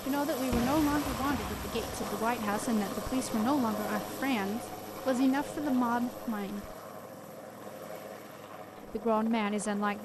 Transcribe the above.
To know that we were no longer wanted at the gates of the White House and that the police were no longer our friends was enough for the mob mind. The grown man is unlike